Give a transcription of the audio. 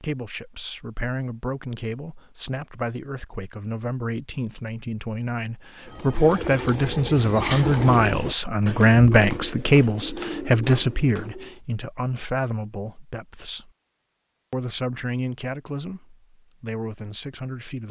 Cable ships, repairing a broken cable snapped by the earthquake of November 18, 1929, report that for distances of 100 miles on the Grand Banks, the cables have disappeared into unfathomable depths. For the subterranean cataclysm, they were within 600 feet of